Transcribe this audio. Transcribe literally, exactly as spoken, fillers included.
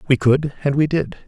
We could, and we did.